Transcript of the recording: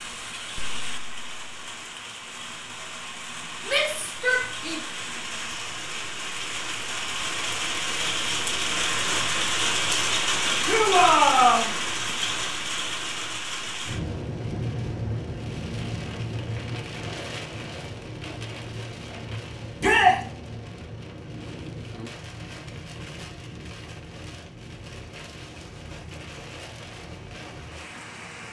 (no speech)